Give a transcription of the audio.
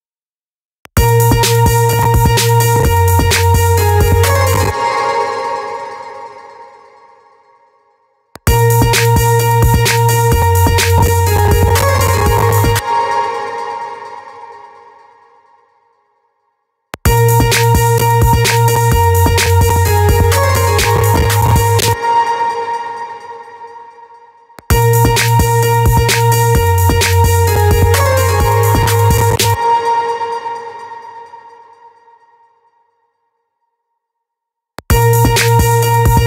(no speech)